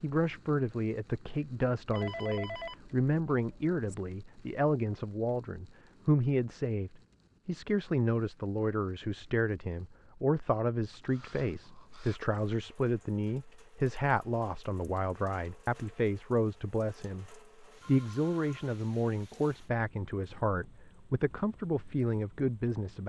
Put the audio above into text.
He brushed furtively at the caked dust on his legs, remembering irritably the elegance of Waldron, whom he had saved. He scarcely noticed the loiterers who stared at him, or thought of his streaked face, his trousers split at the knee, his hat lost on the wild ride. Happy face rose to bless him. The exhilaration of the morning coursed back into his heart, with a comfortable feeling of good business about